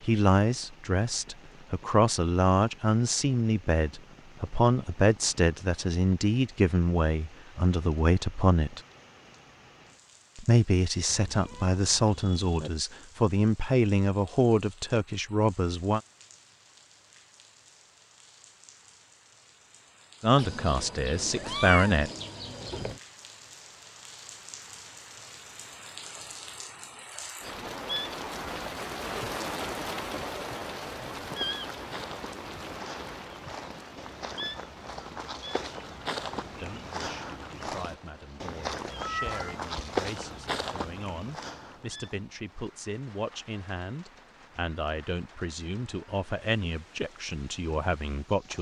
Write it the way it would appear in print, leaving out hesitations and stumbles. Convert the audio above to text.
He lies, dressed, across a large, unseemly bed, upon a bedstead that has indeed given way under the weight upon it. Maybe it is set up by the Sultan's orders for the impaling of a horde of Turkish robbers. Alexander Carstairs, 6th Baronet. Mr. Bintry puts in, watch in hand, and I don't presume to offer any objection to your having got your